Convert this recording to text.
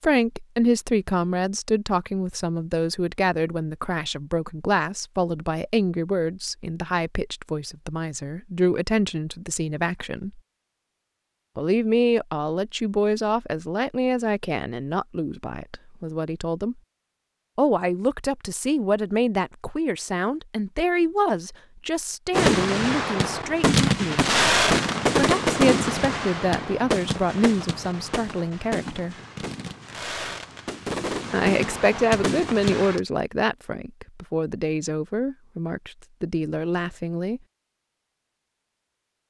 Frank and his 3 comrades stood talking with some of those who had gathered when the crash of broken glass, followed by angry words in the high-pitched voice of the miser, drew attention to the scene of action. "Believe me, I'll let you boys off as lightly as I can and not lose by it," was what he told them. "Oh, I looked up to see what had made that queer sound, and there he was, just standing and looking straight at me." Perhaps he had suspected that the others brought news of some startling character. "I expect to have a good many orders like that, Frank, before the day's over," remarked the dealer laughingly.